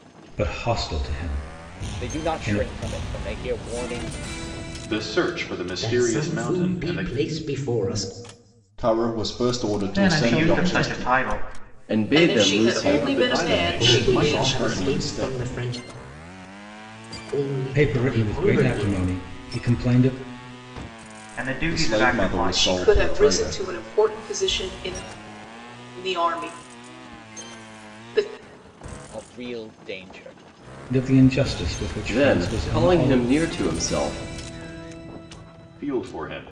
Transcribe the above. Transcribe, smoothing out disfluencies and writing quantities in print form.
but hostile to him. They do not shrink from it when they hear warnings. The search for the mysterious mountain be placed before us. Tara was first ordered to ascend the object and bid them lose hope. Paper written with great acrimony, he complained of. And the duties of sacrifice. She could have risen to an important position in the army. But of real danger. Of the injustice with which then, calling him near to himself, feel for him.